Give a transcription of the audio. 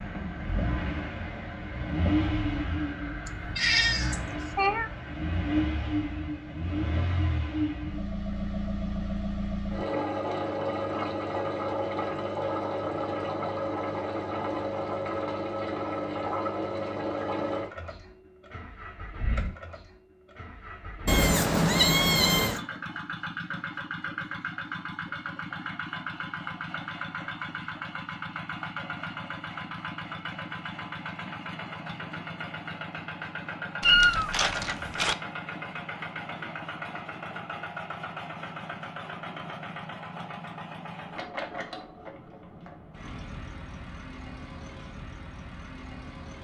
(no speech)